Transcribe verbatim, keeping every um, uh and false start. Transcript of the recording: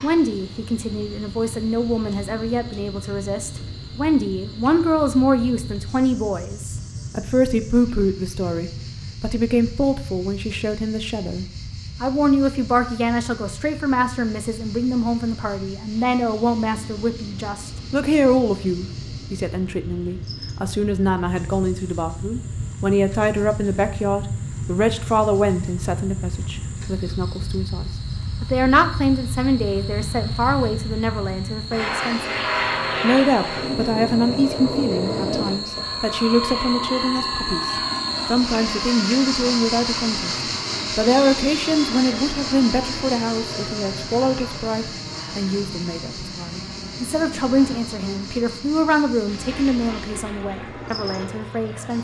Wendy, he continued in a voice that no woman has ever yet been able to resist, Wendy, one girl is more use than twenty boys. At first he pooh-poohed the story, but he became thoughtful when she showed him the shadow. I warn you, if you bark again, I shall go straight for Master and Missus and bring them home from the party, and then oh, won't Master whip you just. Look here, all of you, he said entreatingly, as soon as Nana had gone into the bathroom. When he had tied her up in the backyard, the wretched father went and sat in the passage, with his knuckles to his eyes. If they are not claimed in seven days, they are sent far away to the Neverland to the very expensive. No doubt, but I have an uneasy feeling, at times, that she looks upon the children as puppies. Sometimes the thing yielded to him without a contest. But there are occasions when it would have been better for the house if he had swallowed his pride and used the made-up time. Instead of troubling to answer him, Peter flew around the room, taking the mail case on the way. Neverland to the very expensive.